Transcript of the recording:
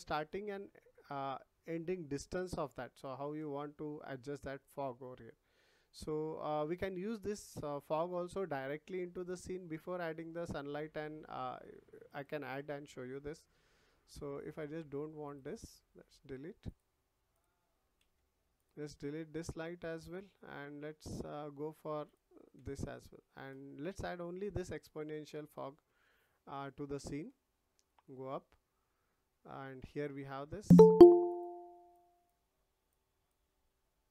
starting and ending distance of that. So how you want to adjust that fog over here. So we can use this fog also directly into the scene before adding the sunlight, and I can add and show you this. So if I just don't want this, let's delete. Let's delete this light as well, and let's go for this as well, and let's add only this exponential fog to the scene. Go up, and here we have this.